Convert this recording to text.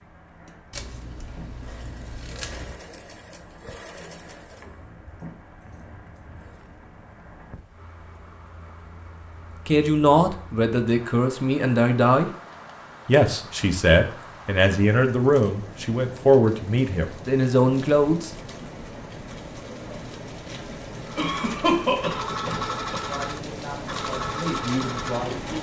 Care you not whether they curse me and I die? Yes, she said, and as he entered the room, she went forward to meet him. In his own clothes?